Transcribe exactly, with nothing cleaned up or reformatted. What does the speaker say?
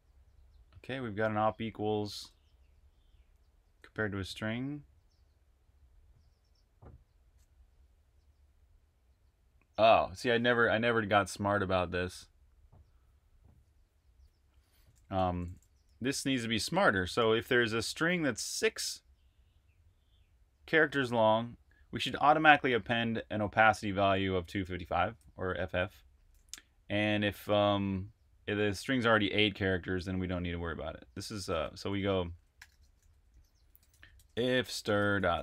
Okay, we've got an op equals compared to a string. Oh, see, I never, I never got smart about this. Um, this needs to be smarter. So if there's a string that's six characters long, we should automatically append an opacity value of two fifty-five or F F. And if um, if the string's already eight characters, then we don't need to worry about it. This is uh, so we go if stir dot